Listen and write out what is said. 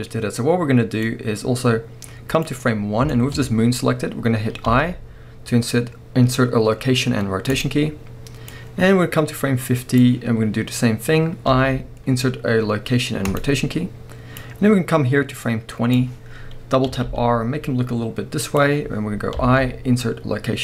just did it. So what we're going to do is also come to frame 1, and with this moon selected, we're going to hit I to insert a location and rotation key. And we're going to come to frame 50, and we're going to do the same thing. I insert a location and rotation key. And then we can come here to frame 20, double tap R and make him look a little bit this way. And we're going to go I, insert location.